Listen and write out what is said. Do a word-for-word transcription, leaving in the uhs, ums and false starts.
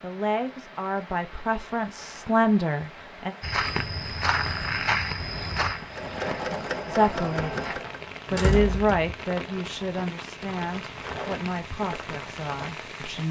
The legs are by preference slender and separated, but it is right that you should understand what my prospects are.